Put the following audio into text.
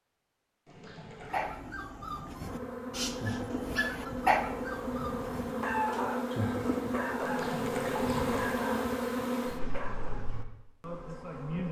(no speech)